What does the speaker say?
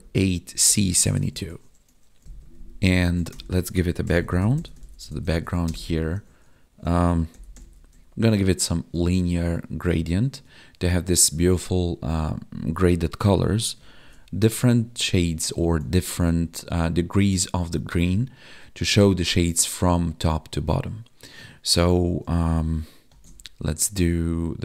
8C72. And let's give it a background. So the background here, I'm gonna give it some linear gradient to have this beautiful graded colors, different shades or different degrees of the green to show the shades from top to bottom. So let's do